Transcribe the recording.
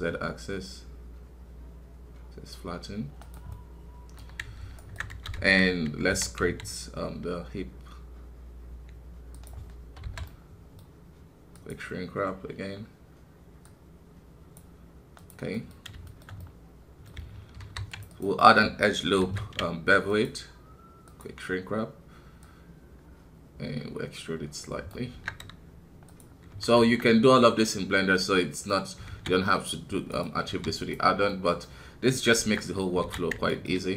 Z-axis, just flatten, and let's create the hip quick shrink wrap again. Okay, we'll add an edge loop bevel it, quick shrink wrap, and we'll extrude it slightly. So you can do all of this in Blender, so it's not, you don't have to do achieve this with the add-on, but this just makes the whole workflow quite easy.